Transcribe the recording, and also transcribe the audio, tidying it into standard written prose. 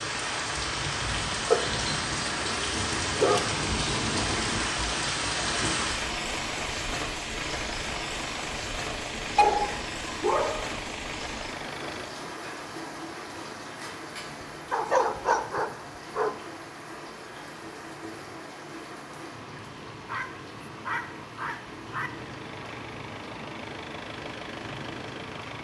(no speech)